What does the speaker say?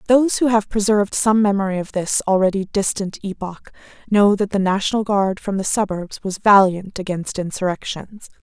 Those who have preserved some memory of this already distant epoch know that the National Guard from the suburbs was valiant against insurrections.